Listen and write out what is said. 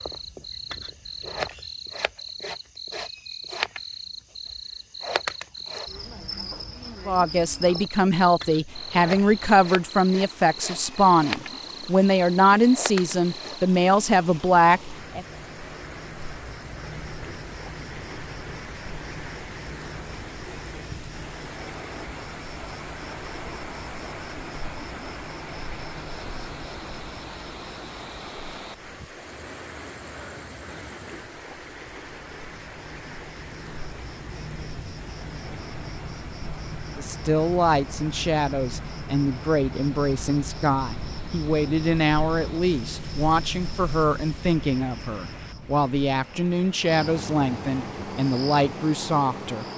August, they become healthy, having recovered from the effects of spawning. When they are not in season, the males have a black still lights and shadows and the great embracing sky. He waited an hour at least, watching for her and thinking of her, while the afternoon shadows lengthened and the light grew softer.